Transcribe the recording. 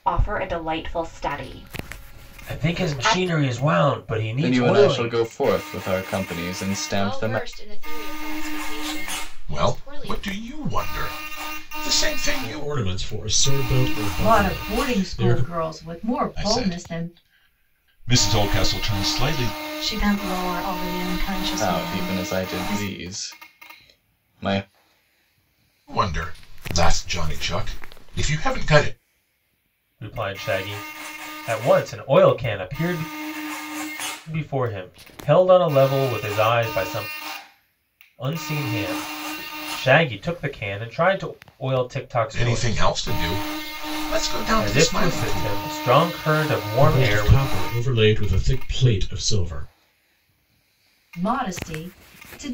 offer a delightful study. I think his machinery is wound, but he needs oil. Then you and I shall go forth with our companies and stamp them out. Well, what do you wonder? The same thing you ornaments for a sword-belt or a lot of boarding school girls with more boldness than... Mrs. Oldcastle turned slightly... She bent lower over the unconscious man. Even as I did these. My... Wonder, laughed Johnny Chuck, if you haven't got it, replied Shaggy. At once, an oil can appeared before him, held on a level with his eyes by some unseen hand. Shaggy took the can and tried to oil Tick-Tock's nose. Anything else to do? Let's go down to the Smiling Pool. A strong current of warm air with copper overlaid with a thick plate of silver. Modesty